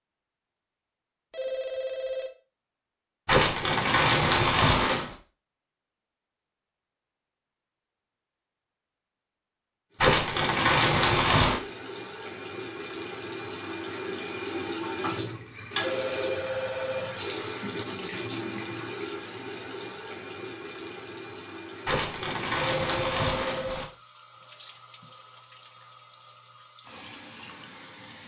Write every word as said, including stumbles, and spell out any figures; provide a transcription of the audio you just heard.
(no speech)